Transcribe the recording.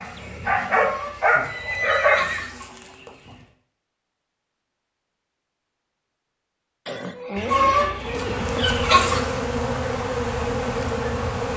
(no speech)